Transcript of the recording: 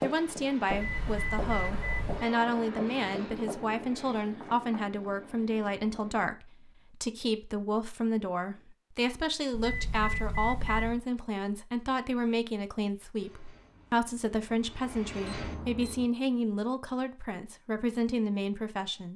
Everyone standby was the hoe, and not only the man, but his wife and children often had to work from daylight until dark to keep the wolf from the door. They especially looked after all patterns and plans and thought they were making a clean sweep. Houses of the French peasantry may be seen hanging little colored prints representing the main profession.